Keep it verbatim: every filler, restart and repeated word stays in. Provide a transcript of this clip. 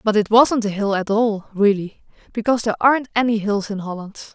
But it wasn't a hill at all, really, because there aren't any hills in Holland.